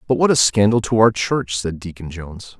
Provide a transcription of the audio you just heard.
But what a scandal to our church, said Deacon Jones.